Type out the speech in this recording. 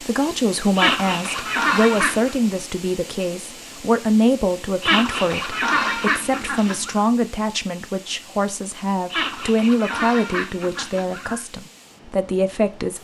The gauchos whom I asked, though asserting this to be the case, were unable to account for it, except from the strong attachment which horses have to any locality to which they are accustomed, that the effect is